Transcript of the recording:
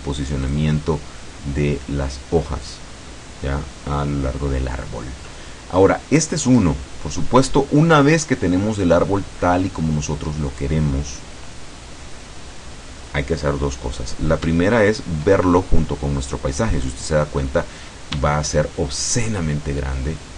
posicionamiento de las hojas, ya, a lo largo del árbol. Ahora, este es uno. Por supuesto, una vez que tenemos el árbol tal y como nosotros lo queremos, hay que hacer dos cosas. La primera es verlo junto con nuestro paisaje. Si usted se da cuenta, va a ser obscenamente grande